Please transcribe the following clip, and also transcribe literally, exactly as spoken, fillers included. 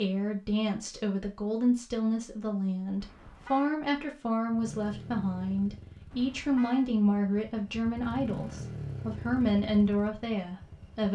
air danced over the golden stillness of the land. Farm after farm was left behind, each reminding Margaret of German idols, of Hermann and Dorothea,